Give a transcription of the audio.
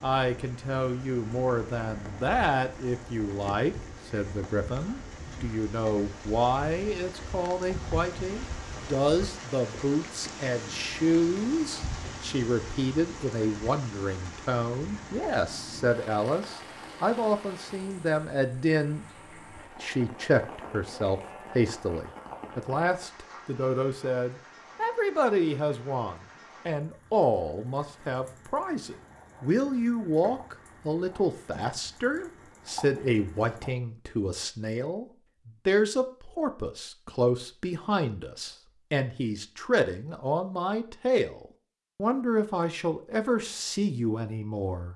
I can tell you more than that if you like, said the Griffin. Do you know why it's called a whiting? Does the boots and shoes? She repeated in a wondering tone. Yes, said Alice. I've often seen them at She checked herself hastily. At last, the dodo said, Everybody has one, and all must have prizes. Will you walk a little faster? Said a whiting to a snail. There's a porpoise close behind us, and he's treading on my tail. Wonder if I shall ever see you any more.